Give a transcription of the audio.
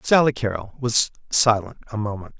Sally Carrol was silent a moment.